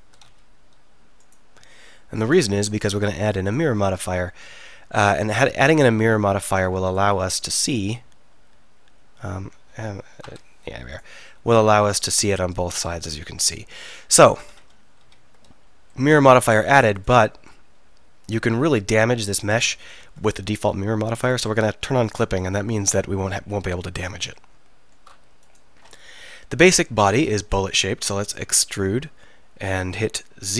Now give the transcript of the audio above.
And the reason is because we're going to add in a mirror modifier. And adding in a mirror modifier will allow us to see will allow us to see it on both sides, as you can see. So, mirror modifier added, but you can really damage this mesh with the default mirror modifier, so we're going to turn on clipping, and that means that we won't be able to damage it. The basic body is bullet shaped, so let's extrude and hit Z.